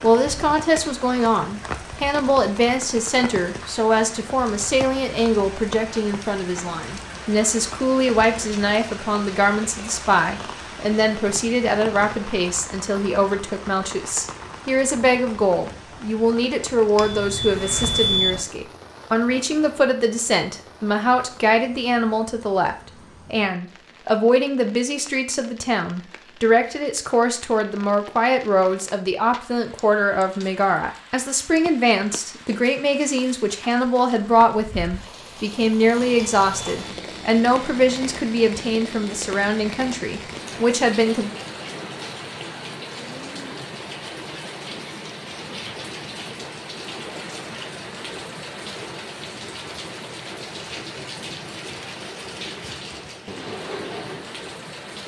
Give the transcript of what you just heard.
While this contest was going on, Hannibal advanced his center so as to form a salient angle projecting in front of his line. Nessus coolly wiped his knife upon the garments of the spy, and then proceeded at a rapid pace until he overtook Malchus. "Here is a bag of gold. You will need it to reward those who have assisted in your escape." On reaching the foot of the descent, the Mahout guided the animal to the left, and, avoiding the busy streets of the town, directed its course toward the more quiet roads of the opulent quarter of Megara. As the spring advanced, the great magazines which Hannibal had brought with him became nearly exhausted, and no provisions could be obtained from the surrounding country, which had been